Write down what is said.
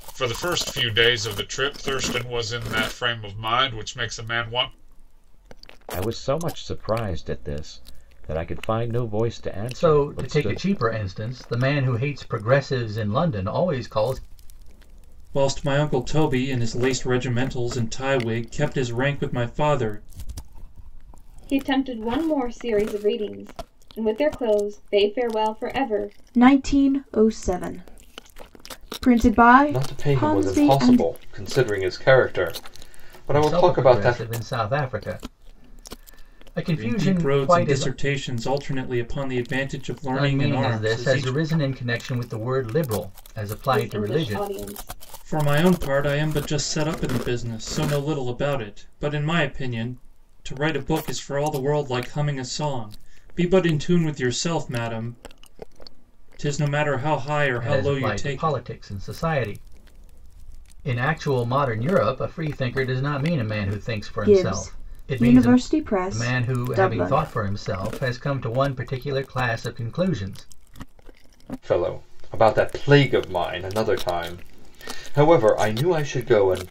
For the first few days of the trip, Thurston was in that frame of mind which makes a man want... I was so much surprised at this that I could find no voice to answer. So, to take a cheaper instance, the man who hates progressives in London always calls... Whilst my Uncle Toby, in his laced regimentals and tie wig, kept his rank with my father. He attempted one more series of readings, and with their close, bade farewell forever. 1907. Printed by Not to pay him was impossible, considering his character. But I will talk about that in South Africa. A confusion deep roads and dissertations alternately upon the advantage of learning in arms. This has arisen in connection with the word liberal, as applied to religion. For my own part, I am but just set up in the business, so know little about it. But in my opinion, to write a book is for all the world like humming a song. Be but in tune with yourself, madam. 'Tis no matter how high or how low you take politics and society. In actual modern Europe, a freethinker does not mean a man who thinks for himself. It means University Press, a man who, Dublin. Having thought for himself, has come to one particular class of conclusions. Fellow, about that plague of mine another time. However, I knew I should go and